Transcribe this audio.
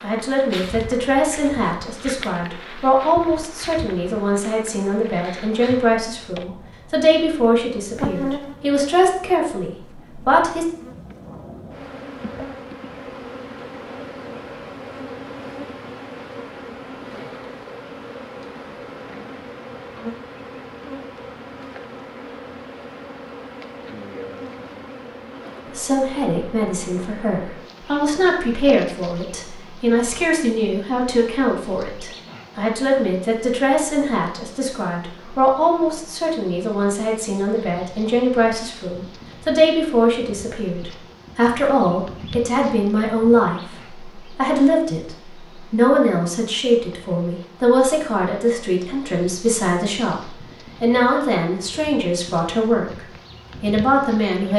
I had to admit that the dress and hat, as described, were almost certainly the ones I had seen on the bed in Jerry Bryce's room the day before she disappeared. He was dressed carefully, but his some headache medicine for her. I was not prepared for it, and I scarcely knew how to account for it. I had to admit that the dress and hat, as described, were almost certainly the ones I had seen on the bed in Jenny Bryce's room the day before she disappeared. After all, it had been my own life. I had lived it. No one else had shaped it for me. There was a card at the street entrance beside the shop, and now and then strangers brought her work, and about the man who had